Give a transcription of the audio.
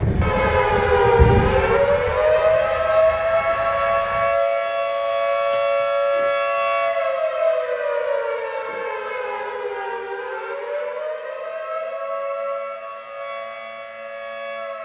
(no speech)